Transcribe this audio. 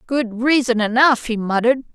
"Good reason enough," he muttered.